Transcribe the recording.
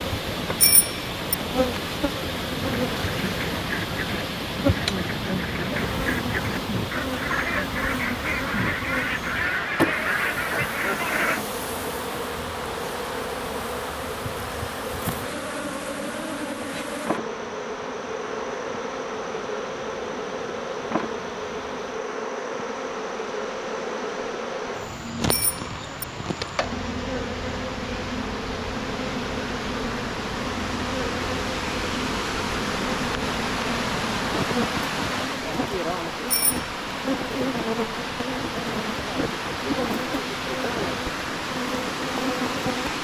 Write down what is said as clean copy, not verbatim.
(no speech)